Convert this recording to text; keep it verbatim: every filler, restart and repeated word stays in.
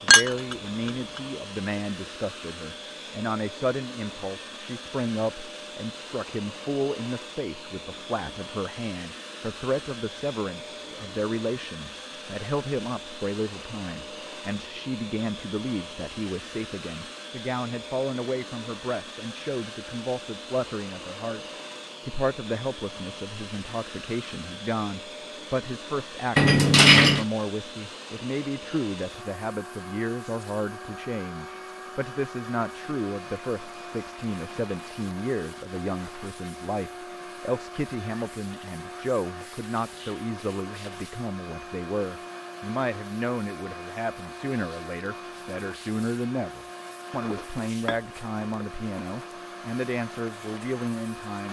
The very inanity of the man disgusted her, and on a sudden impulse she sprang up and struck him full in the face with the flat of her hand. Her threat of the severance of their relations had held him up for a little time, and she began to believe that he was safe again. The gown had fallen away from her breast and showed the convulsive fluttering of her heart. A part of the helplessness of his intoxication had gone, but his first act was for more whiskey. It may be true that the habits of years are hard to change, but this is not true of the first sixteen or seventeen years of a young person's life, else Kitty Hamilton and Joe could not so easily have become what they were. You might have known it would have happened sooner or later, better sooner than never. One was playing ragtime on the piano, and the dancers were wheeling in time